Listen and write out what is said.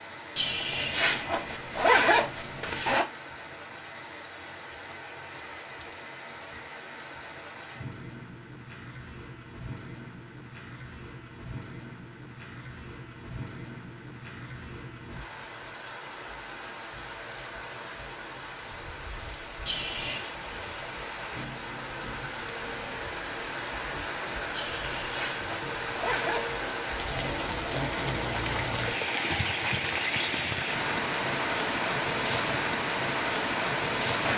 (no speech)